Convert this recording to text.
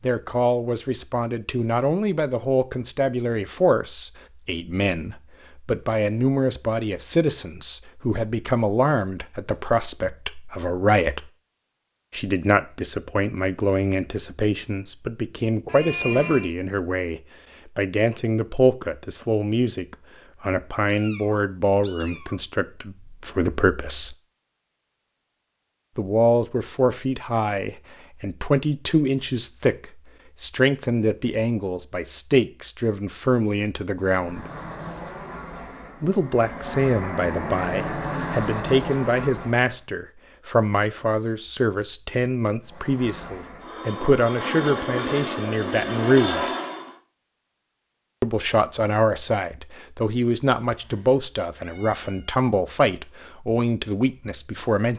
Their call was responded to not only by the whole constabulary force, 8 men, but by a numerous body of citizens who had become alarmed at the prospect of a riot. She did not disappoint my glowing anticipations, but became quite a celebrity in her way by dancing the polka to slow music on a pine-board ballroom constructed for the purpose. The walls were 4 feet high and 22 inches thick, strengthened at the angles by stakes driven firmly into the ground. Little Black Sam, by the by, had been taken by his master from my father's service 10 months previously and put on a sugar plantation near Baton Rouge. Shots on our side, though he was not much to boast of in a rough and tumble fight owing to the weakness before mentioned.